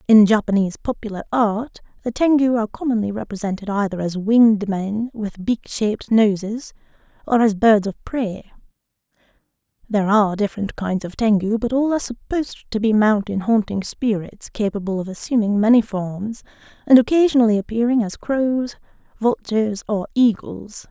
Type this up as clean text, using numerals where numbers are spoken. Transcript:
In Japanese popular art, the Tengu are commonly represented either as winged men with beak-shaped noses, or as birds of prey. There are different kinds of Tengu, but all are supposed to be mountain-haunting spirits capable of assuming many forms, and occasionally appearing as crows, vultures, or eagles.